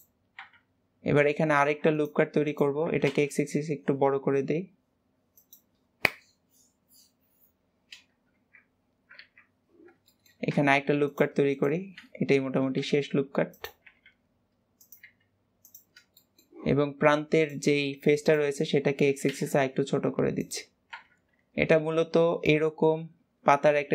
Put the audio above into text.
এবার এখানে আরেকটা লুপ কাট তৈরি করব এটাকে x অ্যাক্সিস একটু বড় করে দেই এখানে আরেকটা লুপ কাট তৈরি করি এটাই মোটামুটি শেষ লুপ কাট এবং প্রান্তের যেই ফেসটা রয়েছে সেটাকে x অ্যাক্সিসে একটু ছোট করে দিচ্ছি এটা মূলত এরকম পাতার একটা